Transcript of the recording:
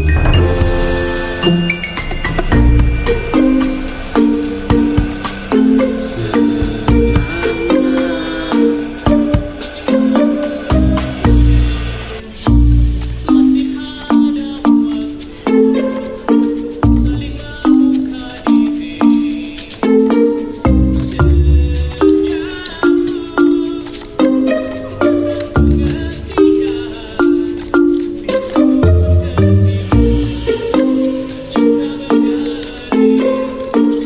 (no speech)